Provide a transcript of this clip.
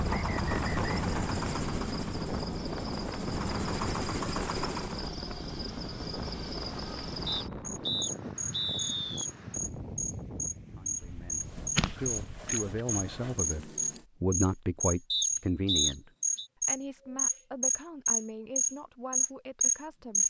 To avail myself of it would not be quite convenient. And the Count, I mean, is not one who is accustomed